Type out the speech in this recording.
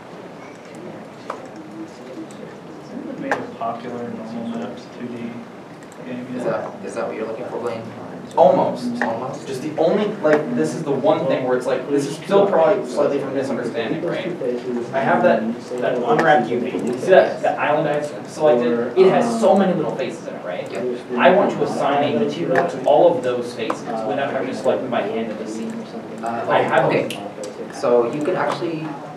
Isn't it made a popular normal maps 2D game yet? Is that what you're looking for, Blaine? Almost. Almost. Just the only, like, this is the one thing where it's like, this is still probably slightly from misunderstanding, right? I have that unwrapped cube. You see that island I've selected? It has so many little faces in it, right? Yep. I want to assign a material to all of those faces without having to select them by hand at the scene. I have okay. So you can actually